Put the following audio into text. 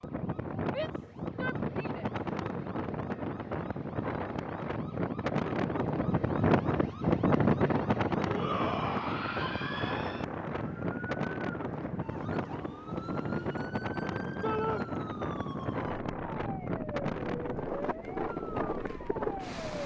(no speech)